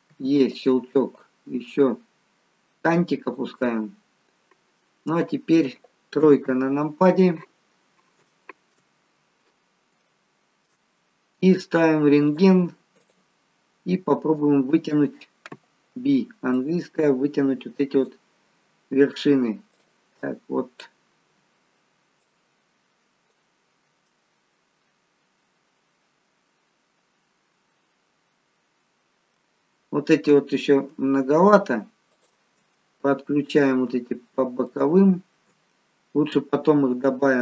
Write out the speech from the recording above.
Есть щелчок. Еще кантик опускаем. Ну а теперь тройка на нампаде. И ставим рентген. И попробуем вытянуть B. Английская, вытянуть вот эти вот вершины. Так вот. Вот эти вот еще многовато. Подключаем вот эти по боковым. Лучше потом их добавим.